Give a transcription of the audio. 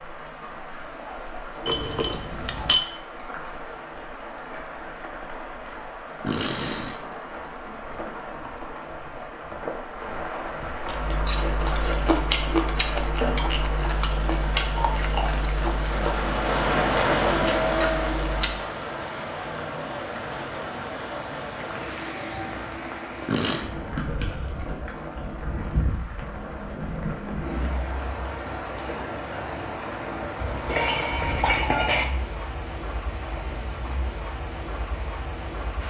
(no speech)